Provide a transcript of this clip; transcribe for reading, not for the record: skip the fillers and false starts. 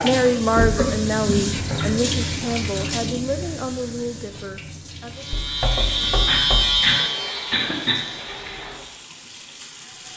Mary, Margaret, and Nellie, and Mrs. Campbell had been living on the Little Dipper ever since